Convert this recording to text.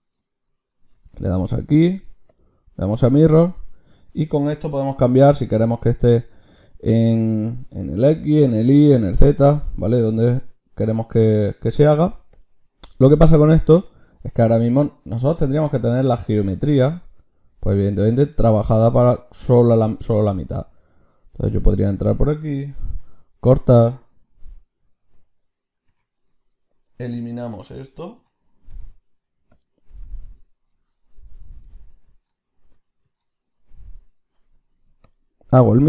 Le damos aquí, le damos a Mirror y con esto podemos cambiar si queremos que esté en el X, en el Y, en el Z, ¿vale? Donde queremos que se haga. Lo que pasa con esto es que ahora mismo nosotros tendríamos que tener la geometría, pues evidentemente trabajada para solo la mitad. Entonces yo podría entrar por aquí, cortar, eliminamos esto. Hago el